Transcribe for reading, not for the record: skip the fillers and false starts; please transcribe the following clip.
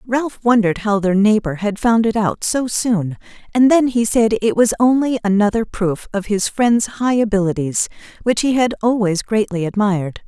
Ralph wondered how their neighbor had found it out so soon, and then he said it was only another proof of his friend's high abilities, which he had always greatly admired.